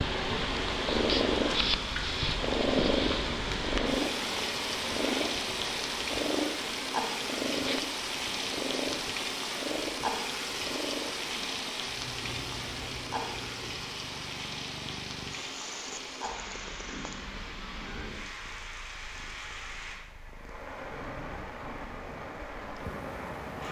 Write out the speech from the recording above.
(no speech)